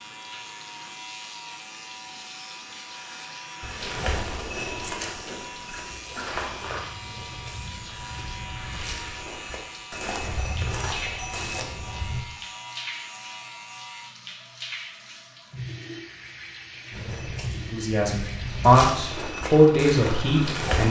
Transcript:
Enthusiasm. March 4 days of heat and